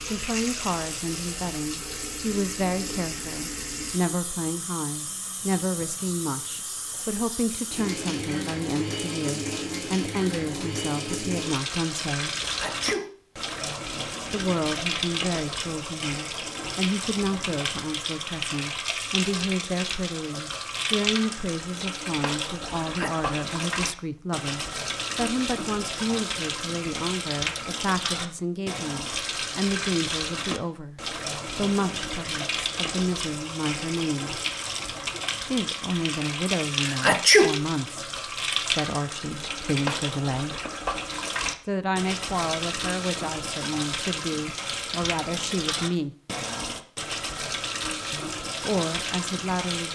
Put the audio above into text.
In playing cards and in betting, he was very careful, never playing high, never risking much, but hoping to turn something by the end of the year, and angry with himself if he had not done so. The world had been very cruel to him, and he could not go to Onslow Crescent and behave there prettily, hearing the praises of Florence with all the ardor of a discreet lover. Let him but once communicate to Lady Ongar the fact of his engagement, and the danger would be over, though much, perhaps, of the misery might remain. "She has only been a widow, you know, 4 months," said Archie, pleading for delay. "So that I may quarrel with her, which I certainly should do, or rather she with me." Or, as had latterly